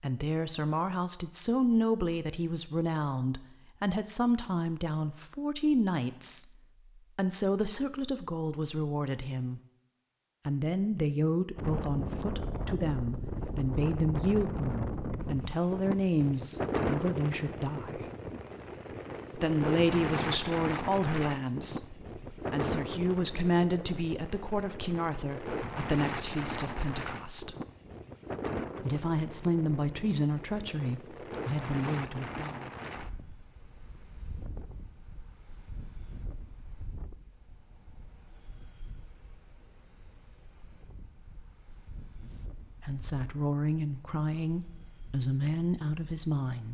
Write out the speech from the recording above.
and there Sir Marhaus did so nobly that he was renowned, and had sometime down 40 knights, and so the circlet of gold was rewarded him. And then they yode both on foot to them, and bade them yield them, and tell their names ever they should die. Then the lady was restored of all her lands, and Sir Hugh was commanded to be at the court of King Arthur at the next feast of Pentecost. And if I had slain them by treason or treachery, I had been willing to reply. And sat roaring and crying as a man out of his mind.